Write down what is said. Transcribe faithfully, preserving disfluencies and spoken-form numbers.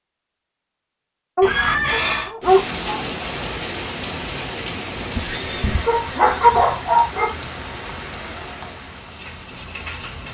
(no speech)